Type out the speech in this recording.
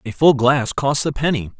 A full glass costs a penny.